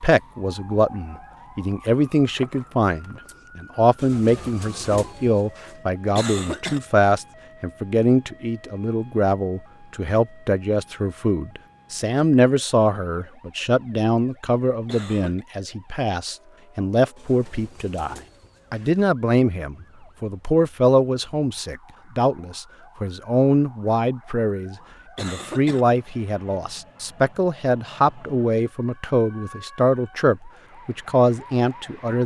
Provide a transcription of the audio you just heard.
Peck was a glutton, eating everything she could find, and often making herself ill by gobbling too fast and forgetting to eat a little gravel to help digest her food. Sam never saw her, but shut down the cover of the bin as he passed and left poor Pete to die. I did not blame him, for the poor fellow was homesick, doubtless, for his own wide prairies and the free life he had lost. Speckle had hopped away from a toad with a startled chirp, which caused Ant to utter